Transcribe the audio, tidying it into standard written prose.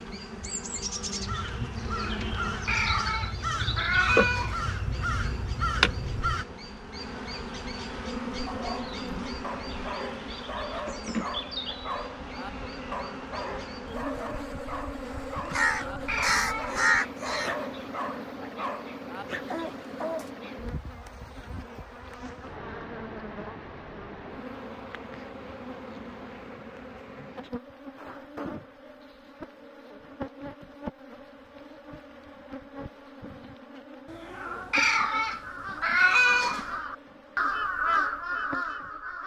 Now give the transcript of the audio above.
(no speech)